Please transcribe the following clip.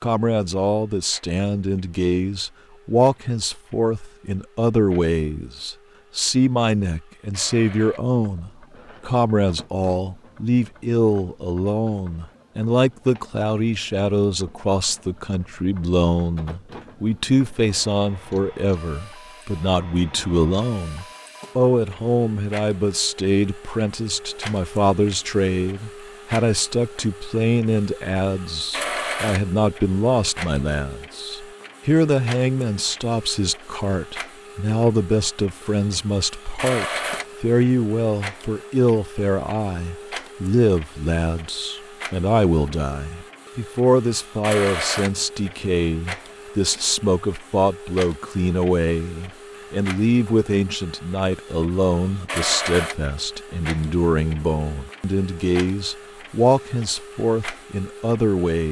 Comrades all that stand and gaze, walk henceforth in other ways. See my neck and save your own. Comrades all, leave ill alone. And like the cloudy shadows across the country blown, we two face on forever, but not we two alone. Oh, at home had I but stayed, prenticed to my father's trade, had I stuck to plane and adze, I had not been lost, my lads. Here the hangman stops his cart, now the best of friends must part. Fare you well, for ill fare I. Live, lads, and I will die. Before this fire of sense decay, this smoke of thought blow clean away, and leave with ancient night alone the steadfast and enduring bone. And gaze, walk henceforth in other ways.